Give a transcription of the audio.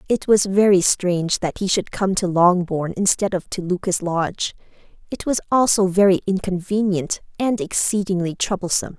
It was very strange that he should come to Longbourn instead of to Lucas Lodge. It was also very inconvenient and exceedingly troublesome.